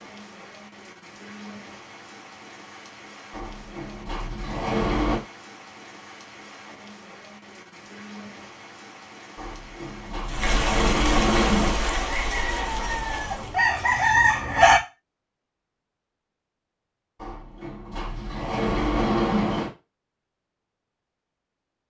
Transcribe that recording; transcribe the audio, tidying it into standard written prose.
(no speech)